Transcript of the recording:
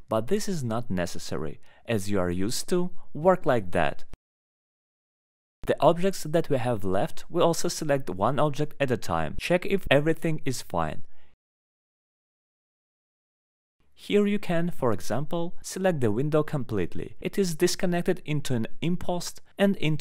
but this is not necessary, as you are used to work like that. The objects that we have left, we also select one object at a time. Check if everything is fine. Here you can, for example, select the window completely. It is disconnected into an impost and into